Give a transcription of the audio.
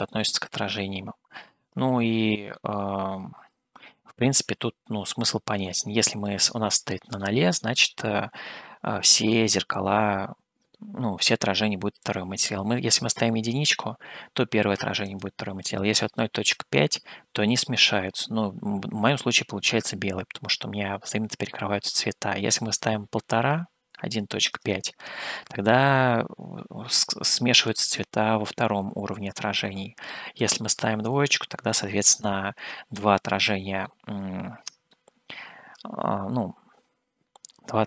относится к отражениям. Ну и, в принципе, тут смысл понятен. Если у нас стоит на 0, значит, все зеркала, все отражения будут второй материал. Если мы ставим единичку, то первое отражение будет второй материал. Если от 0.5, то они смешаются. В моем случае получается белый, потому что у меня взаимно перекрываются цвета. Если мы ставим 1,5, 1.5, тогда смешиваются цвета во втором уровне отражений. Если мы ставим 2, тогда, соответственно, два отражения